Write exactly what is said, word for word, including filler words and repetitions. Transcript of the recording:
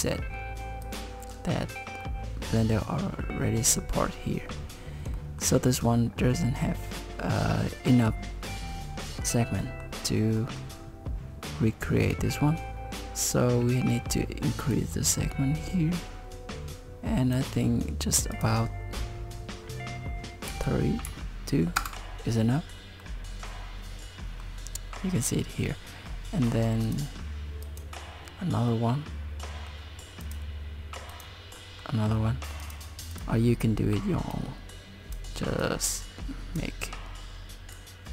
set that Blender already support here. So this one doesn't have uh, enough segment to recreate this one, so we need to increase the segment here, and I think just about thirty-two is enough. You can see it here, and then another one, another one, or you can do it your own. Just make